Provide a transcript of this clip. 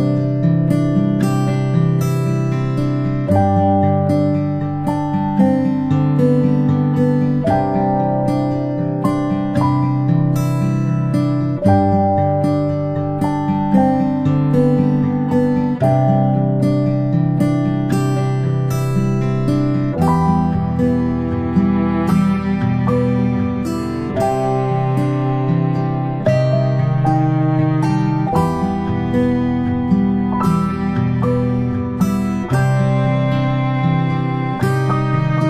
(no speech)